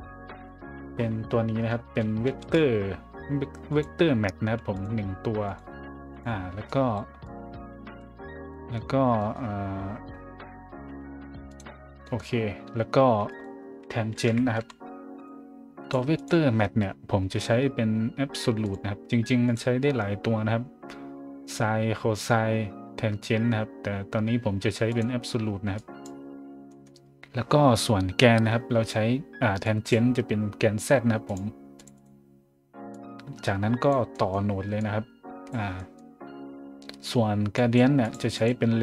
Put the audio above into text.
เป็นตัวนี้นะครับเป็นเวกเตอร์แมทนะครับผม1ตัวแล้วก็โอเคแล้วก็แทนเจนต์นะครับตัวเวกเตอร์แมทเนี่ยผมจะใช้เป็น absolute นะครับจริงๆมันใช้ได้หลายตัวนะครับไซน์โคไซน์แทนเจนต์นะครับแต่ตอนนี้ผมจะใช้เป็น absolute นะครับแล้วก็ส่วนแกนนะครับเราใช้แทนเจนต์จะเป็นแกน z นะครับผมจากนั้นก็ต่อโหนดเลยนะครับส่วน gradient เนี่ยจะใช้เป็น